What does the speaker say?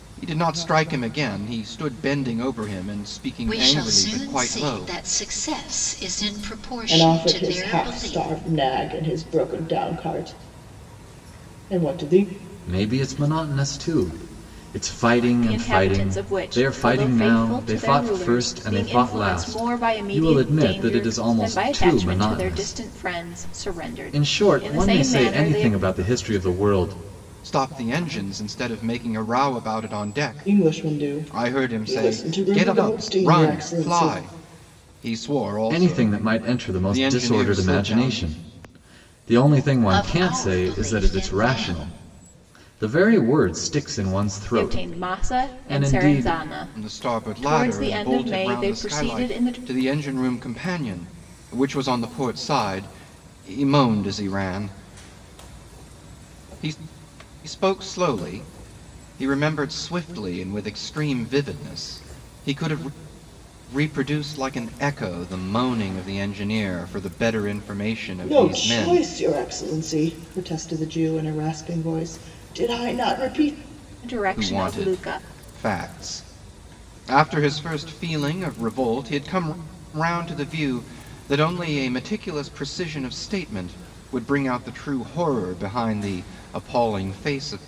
He did not strike him again. He stood bending over him and speaking angrily but quite low. We shall soon see that success is in proportion to their belief. And offered his half-starved nag and his broken-down cart. And what did he? Maybe it's monotonous too. It's fighting and fighting. They are fighting now. They fought first and they fought last. You will admit that it is almost too monotonous. In short, one may say anything about the history of the world. Stop the engines instead of making a row about it on deck. Englishmen do. I heard him say, "Get up, run, fly." He swore also. Anything that might enter the most disordered imagination. The only thing one can't say is that it's rational. The very word sticks in one's throat. They obtained Massa and indeed, on the starboard ladder, towards the end of May, they proceeded to the engine room companion, which was on the port side. He moaned as he ran. He spoke slowly. He remembered swiftly and with extreme vividness. He could have reproduced like an echo the moaning of the engineer for the better information of these men. No choice, Your Excellency, protested the Jew in a rasping voice. Did I not repeat? Direction of Luca. Facts. After his first feeling of revolt, he had come round to the view that only a meticulous precision of statement would bring out the true horror behind the appalling face of